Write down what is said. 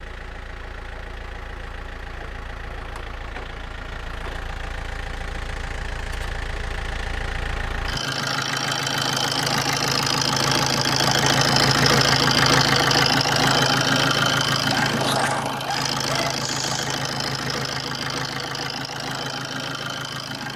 (no speech)